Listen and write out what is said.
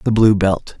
the blue belt.